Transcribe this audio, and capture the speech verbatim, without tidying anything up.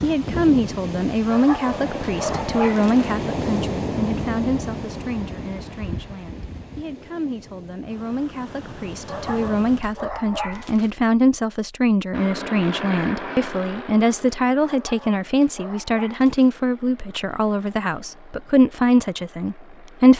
He had come, he told them, a Roman Catholic priest to a Roman Catholic country, and had found himself a stranger in a strange land. He had come, he told them, a Roman Catholic priest to a Roman Catholic country, and had found himself a stranger in a strange land. Joyfully, and as the title had taken our fancy, we started hunting for a blue pitcher all over the house, but couldn't find such a thing. And